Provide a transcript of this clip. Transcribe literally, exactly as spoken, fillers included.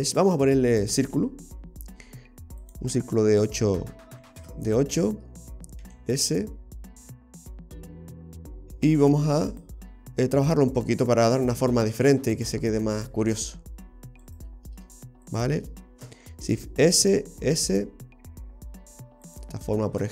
Vamos a ponerle círculo. Un círculo de ocho. De ocho. S. Y vamos a eh, trabajarlo un poquito para dar una forma diferente y que se quede más curioso. ¿Vale? Shift S, S. Esta forma, por ejemplo.